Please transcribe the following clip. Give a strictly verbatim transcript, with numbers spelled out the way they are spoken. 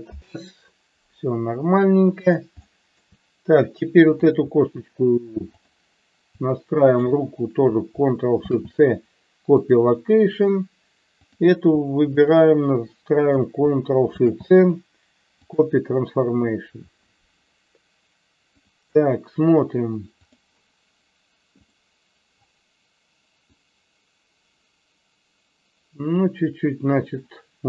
Все нормальненько. Так, теперь вот эту косточку настраиваем руку тоже контрол-C, Copy Location. Эту выбираем, настраиваем контрол-C, Copy Transformation. Так, смотрим. Ну, чуть-чуть, значит,